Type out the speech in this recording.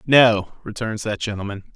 "No," returns that gentleman.